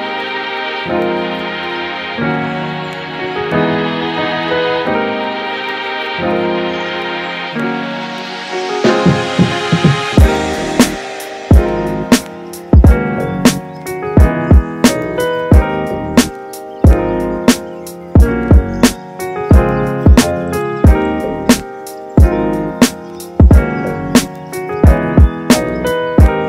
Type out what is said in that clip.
(no speech)